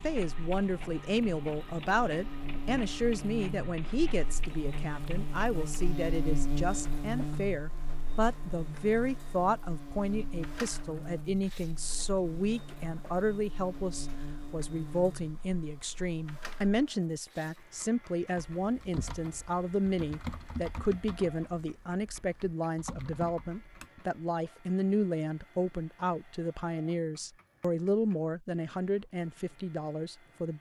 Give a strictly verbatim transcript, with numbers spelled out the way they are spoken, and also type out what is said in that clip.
Faye is wonderfully amiable about it and assures me that when he gets to be a captain, I will see that it is just and fair. But the very thought of pointing a pistol at anything so weak and utterly helpless was revolting in the extreme. I mention this fact simply as one instance out of the many that could be given of the unexpected lines of development that life in the new land opened out to the pioneers. For a little more than one hundred fifty dollars for the